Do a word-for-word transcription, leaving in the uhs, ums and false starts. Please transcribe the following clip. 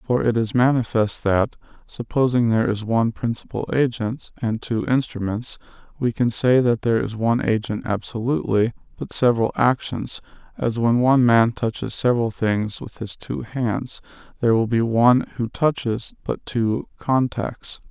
For it is manifest that, supposing there is one principal agent and two instruments, we can say that there is one agent absolutely, but several actions, as when one man touches several things with his two hands, there will be one who touches, but two contacts.